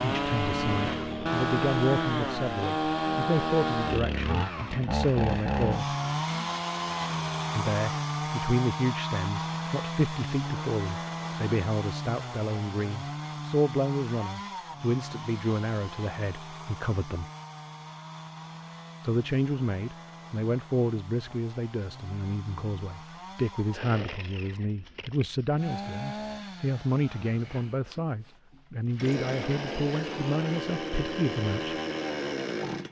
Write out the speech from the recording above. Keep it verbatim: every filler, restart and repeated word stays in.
countryside, and they began walking with several, with no thought of the direction, intent solely on their course. And there, between the huge stems, not fifty feet before them, they beheld a stout fellow in green, sword-blown with running, who instantly drew an arrow to the head and covered them. So the change was made, and they went forward as briskly as they durst on the uneven causeway, Dick with his hand upon the other's knee. It was Sir Daniel's turn. He hath money to gain upon both sides, and indeed I have heard the poor wench bemoaning herself pitifully of the match.